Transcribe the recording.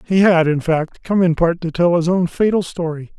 He had, in fact, come in part to tell his own fatal story.